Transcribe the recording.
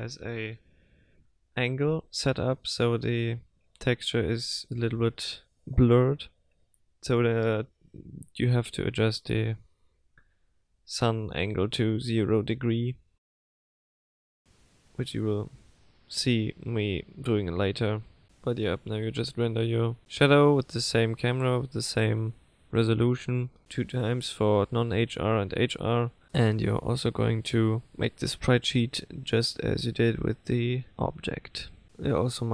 has a angle set up so the texture is a little bit blurred, so that you have to adjust the sun angle to 0 degree, which you will see me doing later. But yeah, now you just render your shadow with the same camera, with the same resolution, 2 times for non-HR and HR. And you're also going to make the sprite sheet just as you did with the object. You also